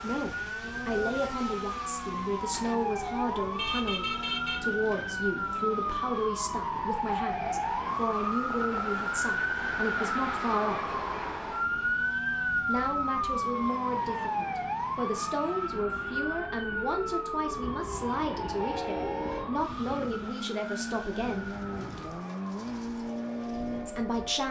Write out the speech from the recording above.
No, I lay upon the wax skin where the snow was harder tunneled towards you through the powdery stuff with my hands, for I knew where you had sat, and it was not far off. Now matters were more difficult, for the stones were fewer, and once or twice we must slide to reach them, not knowing if we should ever stop again. And by chance